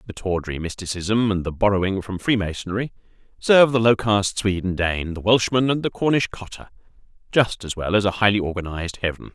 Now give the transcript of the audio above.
the tawdry mysticism and the borrowing from Freemasonry, serve the low-caste Swede and Dane, the Welshman and the Cornish cotter, just as well as a highly organised heaven.